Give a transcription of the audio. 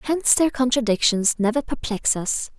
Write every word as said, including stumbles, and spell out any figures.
Hence their contradictions never perplex us.